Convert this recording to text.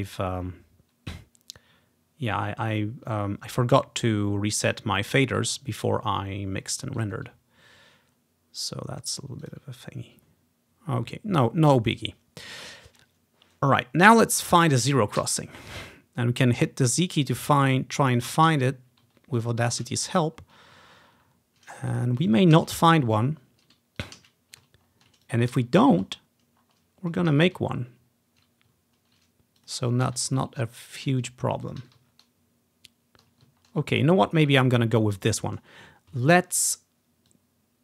I forgot to reset my faders before I mixed and rendered. So that's a little bit of a thingy. Okay, no biggie. All right, now let's find a zero crossing. And we can hit the Z key to try and find it with Audacity's help. And we may not find one. And if we don't, we're gonna make one. So that's not a huge problem. Okay, you know what? Maybe I'm gonna go with this one. Let's